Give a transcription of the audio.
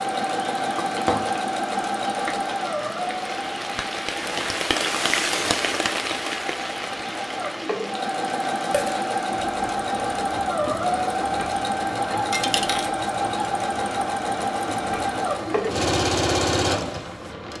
(no speech)